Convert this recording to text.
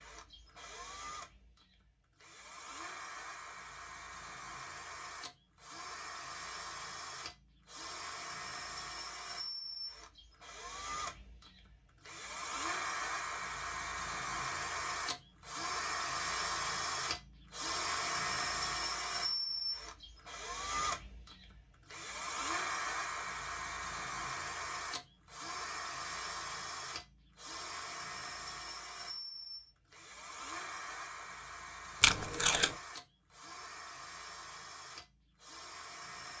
(no speech)